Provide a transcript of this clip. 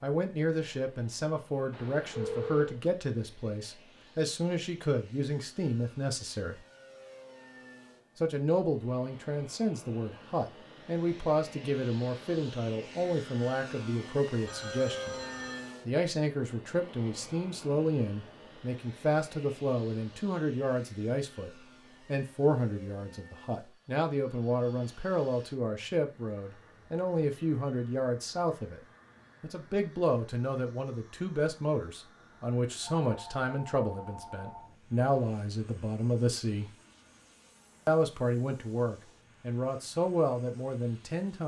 I went near the ship and semaphored directions for her to get to this place as soon as she could, using steam if necessary. Such a noble dwelling transcends the word hut, and we paused to give it a more fitting title only from lack of the appropriate suggestion. The ice anchors were tripped and we steamed slowly in, making fast to the floe within 200 yards of the ice foot and 400 yards of the hut. Now the open water runs parallel to our ship road and only a few hundred yards south of it. It's a big blow to know that one of the two best motors, on which so much time and trouble had been spent, now lies at the bottom of the sea. The ballast party went to work and wrought so well that more than 10 times